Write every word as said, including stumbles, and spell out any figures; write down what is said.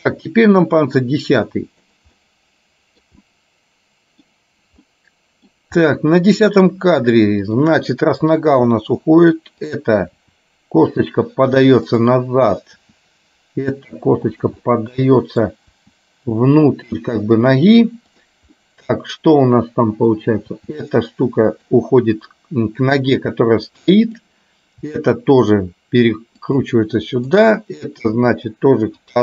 Так, теперь нам понадобится десятый. Так, на десятом кадре, значит, раз нога у нас уходит, эта косточка подается назад, эта косточка подается внутрь как бы ноги. Так, что у нас там получается? Эта штука уходит к ноге, которая стоит. Это тоже перекручивается сюда. Это значит тоже